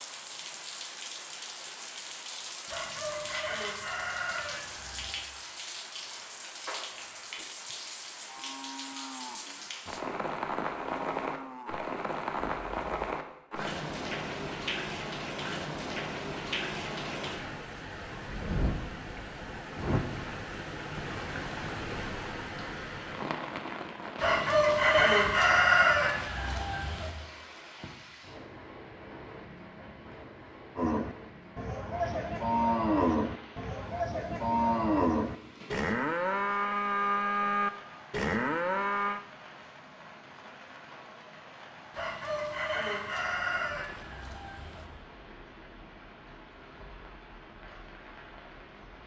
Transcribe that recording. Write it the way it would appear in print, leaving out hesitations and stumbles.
(no speech)